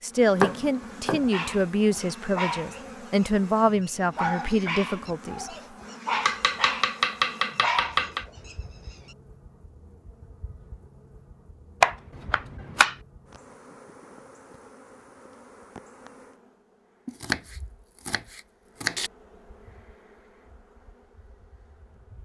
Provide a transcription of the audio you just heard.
Still, he continued to abuse his privileges and to involve himself in repeated difficulties.